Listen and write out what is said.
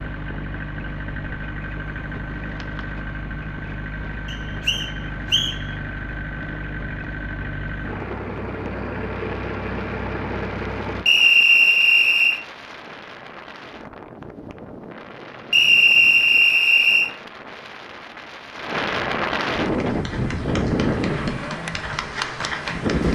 (no speech)